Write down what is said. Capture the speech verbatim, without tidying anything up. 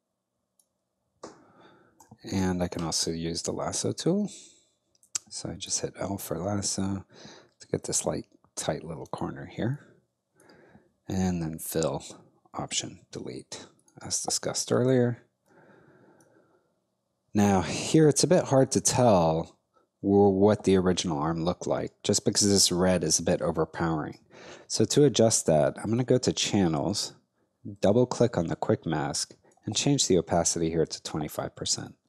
And I can also use the lasso tool. So I just hit L for lasso to get this like tight little corner here. And then fill, option, delete, as discussed earlier. Now here it's a bit hard to tell what the original arm looked like, just because this red is a bit overpowering. So to adjust that, I'm going to go to Channels, double click on the quick mask, and change the opacity here to twenty-five percent.